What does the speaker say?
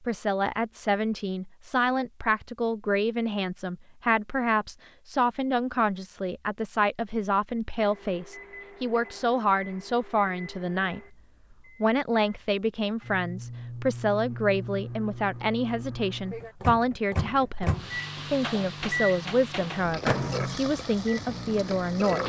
Priscilla at 17, silent, practical, grave and handsome, had perhaps softened unconsciously at the sight of his often pale face. He worked so hard and so far into the night. When at length they became friends, Priscilla gravely and without any hesitation volunteered to help him. Thinking of Priscilla's wisdom, however, he was thinking of Theodora North,